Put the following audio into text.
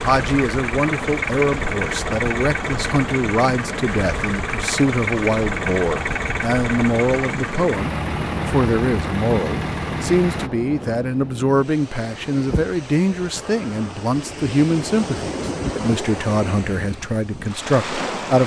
Haji is a wonderful Arab horse that a reckless hunter rides to death in the pursuit of a wild boar. And the moral of the poem, for there is a moral, seems to be that an absorbing passion is a very dangerous thing and blunts the human sympathies Mr. Todd Hunter has tried to construct out of